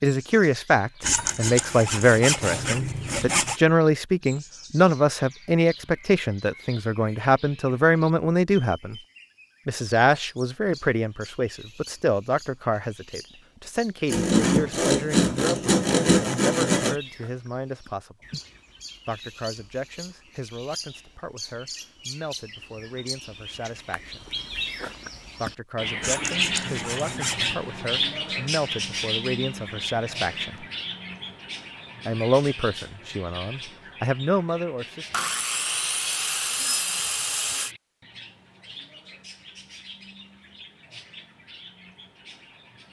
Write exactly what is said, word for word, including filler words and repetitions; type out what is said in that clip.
It is a curious fact, and makes life very interesting, that generally speaking, none of us have any expectation that things are going to happen till the very moment when they do happen. Missus Ashe was very pretty and persuasive, but still Doctor Carr hesitated. To send Katie to a year's pleasuring in Europe never occurred to his mind as possible. Doctor Carr's objections, his reluctance to part with her, melted before the radiance of her satisfaction. Doctor Carr's objections, his reluctance to part with her, melted before the radiance of her satisfaction. I am a lonely person, she went on. I have no mother or sister.